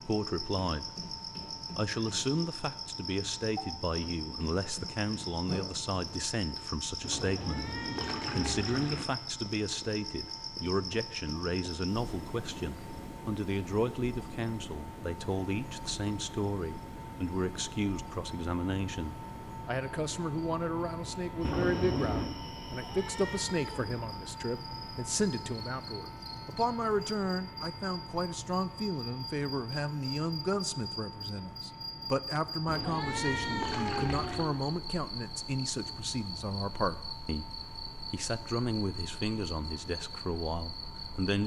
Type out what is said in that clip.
Court replied, I shall assume the facts to be as stated by you unless the counsel on the other side dissent from such a statement. Considering the facts to be as stated, your objection raises a novel question. Under the adroit lead of counsel, they told each the same story and were excused cross-examination. I had a customer who wanted a rattlesnake with a very big rattle, and I fixed up a snake for him on this trip and sent it to him afterward. Upon my return, I found quite a strong feeling in favor of having the young gunsmith represent us. But after my conversation with you, could not for a moment countenance any such proceedings on our part. He sat drumming with his fingers on his desk for a while, and then